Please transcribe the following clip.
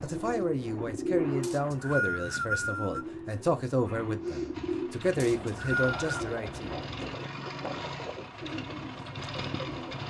But if I were you, I'd carry it down to Weatherills first of all, and talk it over with them. Together you could hit on just the right team.